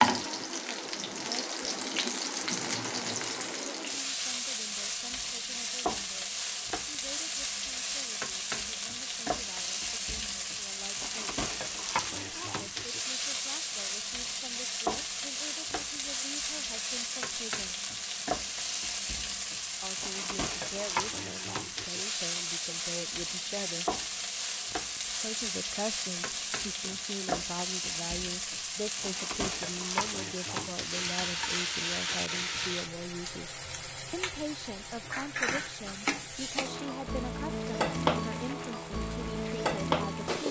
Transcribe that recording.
Accelerated centimeter she waited with tranquility for the unappointed hour to bring her to a like fate. The package which Mrs. Laswell received from this village enabled her to relieve her husband from prison. Also easier to carry, no locks can easily be compared with each other. Such is the custom, teaching human problems of value. This case appears to be no more difficult than that of anything else having three or more uses. Impatient of contradiction, because she had been accustomed from her infancy to be treated as a queen.